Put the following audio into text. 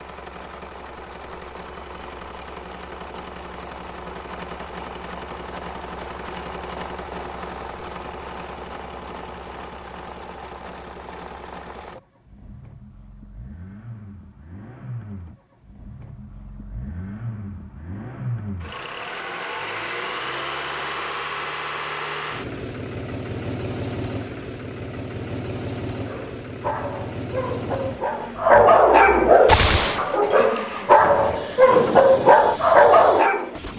(no speech)